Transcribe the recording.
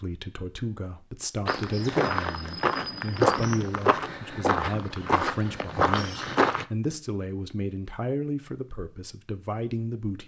to Tortuga, but stopped at a little island near Hispaniola, which was inhabited by French buccaneers, and this delay was made entirely for the purpose of dividing the booty